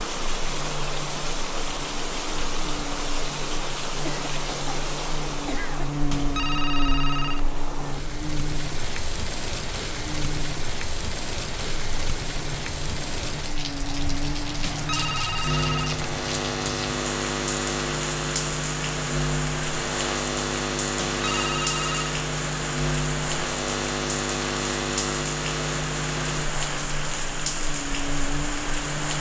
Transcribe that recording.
(no speech)